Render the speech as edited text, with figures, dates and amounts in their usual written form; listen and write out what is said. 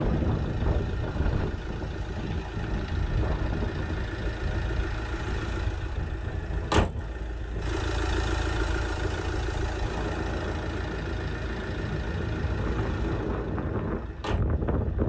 (no speech)